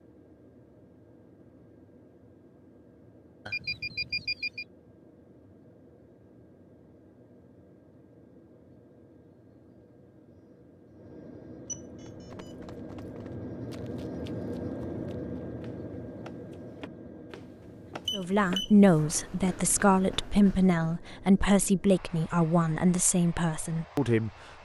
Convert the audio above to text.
Chauvelin knows that the Scarlet Pimpernel and Percy Blakeney are one and the same person. Told him